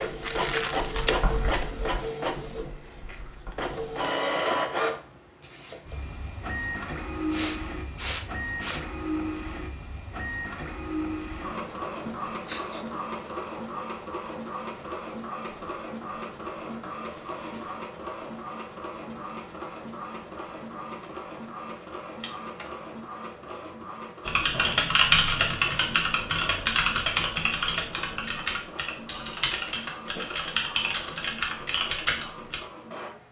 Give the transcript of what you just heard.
(no speech)